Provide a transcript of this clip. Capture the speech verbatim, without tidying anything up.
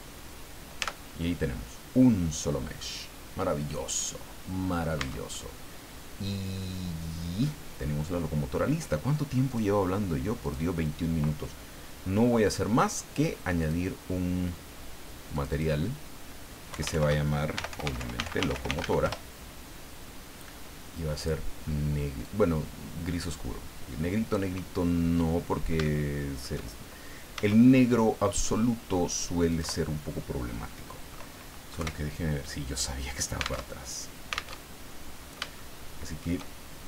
Y ahí tenemos un solo mesh. Maravilloso, maravilloso. Y tenemos la locomotora lista. ¿Cuánto tiempo llevo hablando yo? Por Dios, veintiún minutos. No voy a hacer más que añadir un material que se va a llamar, obviamente, locomotora. Y va a ser, bueno, gris oscuro. Negrito, negrito no, porque se, el negro absoluto suele ser un poco problemático. Solo que déjenme ver si yo sabía que estaba para atrás. Así que